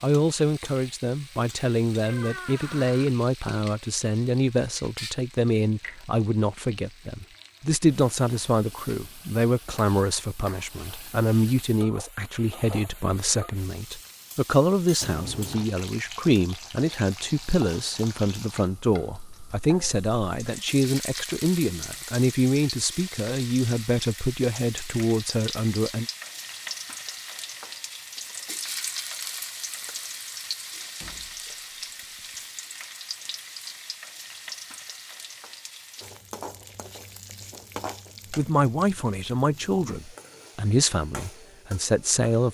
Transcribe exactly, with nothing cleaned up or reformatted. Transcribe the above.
I also encouraged them by telling them that if it lay in my power to send any vessel to take them in, I would not forget them. This did not satisfy the crew. They were clamorous for punishment, and a mutiny was actually headed by the second mate. The colour of this house was a yellowish cream, and it had two pillars in front of the front door. I think, said I, that she is an extra Indian man, and if you mean to speak her, you had better put your head towards her under an... with my wife on it and my children, and his family, and set sail